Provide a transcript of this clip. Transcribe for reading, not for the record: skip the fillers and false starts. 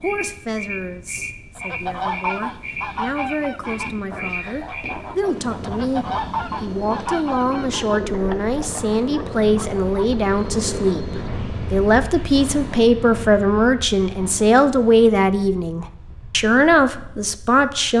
"Horse feathers," said the other boy, now very close to my father. "Don't talk to me." He walked along the shore to a nice sandy place and lay down to sleep. They left a piece of paper for the merchant and sailed away that evening. Sure enough, the spot shone